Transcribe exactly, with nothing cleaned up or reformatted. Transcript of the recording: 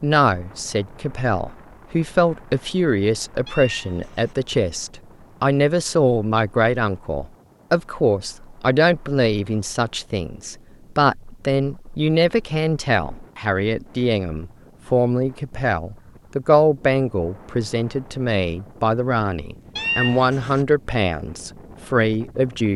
"No," said Capel, who felt a furious oppression at the chest. "I never saw my great-uncle. Of course, I don't believe in such things, but then you never can tell." Harriet D'Enghien, formerly Capel, the gold bangle presented to me by the Rani, and one hundred pounds, free of duty.